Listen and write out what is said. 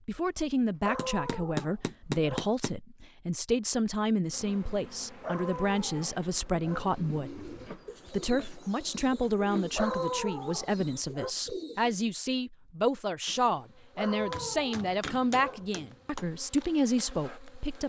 Before taking the backtrack, however, they had halted and stayed some time in the same place, under the branches of a spreading cottonwood. The turf, much trampled around the trunk of the tree, was evidence of this. "As you see, both are shod, and they're the same that have come back again." Tracker, stooping as he spoke, picked up